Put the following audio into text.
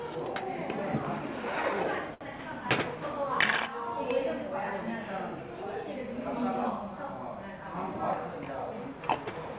(no speech)